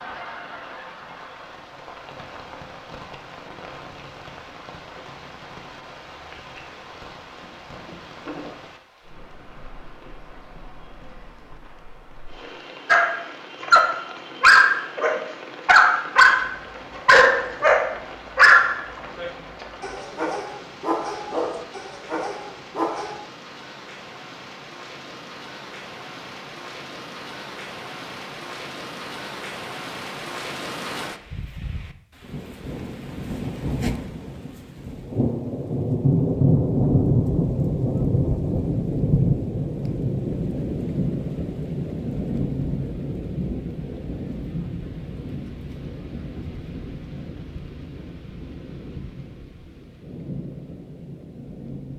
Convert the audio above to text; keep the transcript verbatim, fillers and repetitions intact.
(no speech)